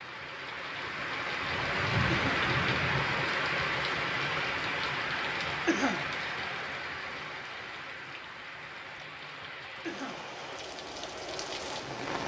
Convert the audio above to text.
(no speech)